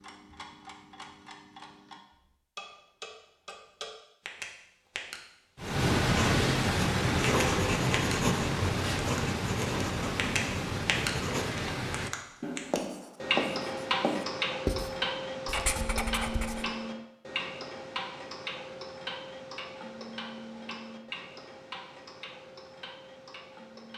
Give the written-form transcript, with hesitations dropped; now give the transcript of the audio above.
(no speech)